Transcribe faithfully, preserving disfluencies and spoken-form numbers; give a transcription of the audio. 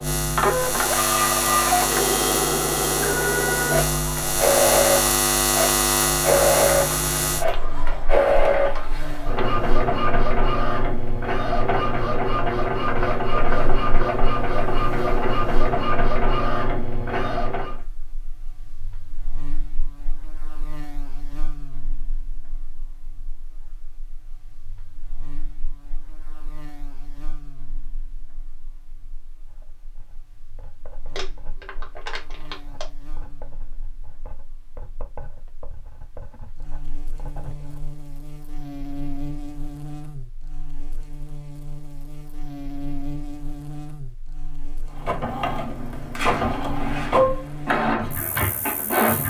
(no speech)